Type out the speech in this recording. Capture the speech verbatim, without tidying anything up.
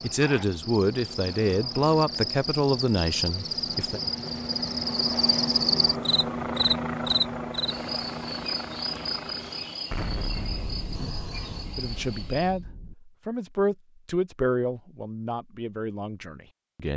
Its editors would, if they dared, blow up the capital of the nation if they... But if it should be bad, from its birth to its burial will not be a very long journey.